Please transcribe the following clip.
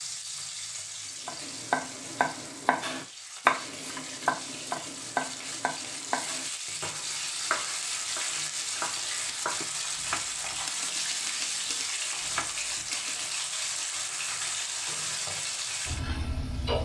(no speech)